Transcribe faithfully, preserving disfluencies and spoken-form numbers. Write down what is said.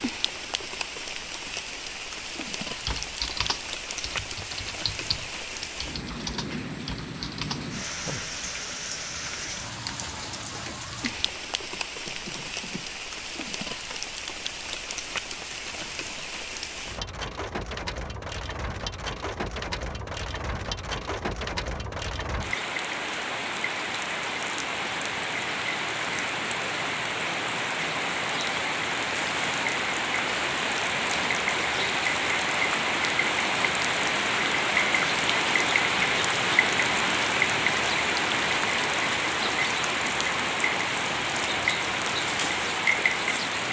(no speech)